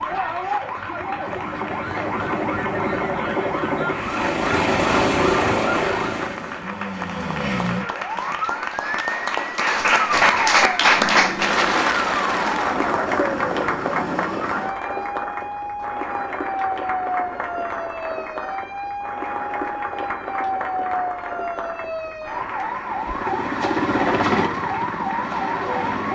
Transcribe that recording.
(no speech)